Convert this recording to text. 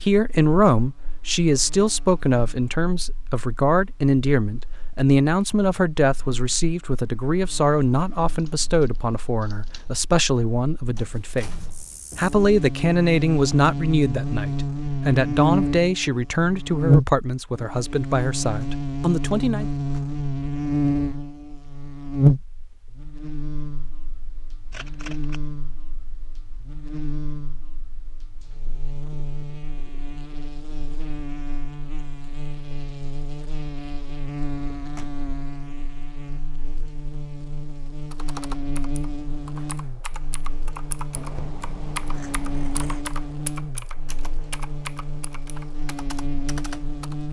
Here in Rome, she is still spoken of in terms of regard and endearment, and the announcement of her death was received with a degree of sorrow not often bestowed upon a foreigner, especially one of a different faith. Happily, the cannonading was not renewed that night, and at dawn of day she returned to her apartments with her husband by her side. On the 29th...